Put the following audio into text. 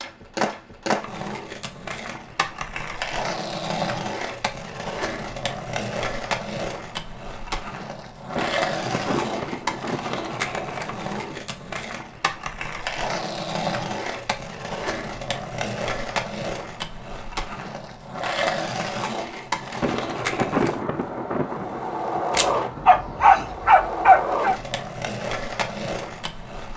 (no speech)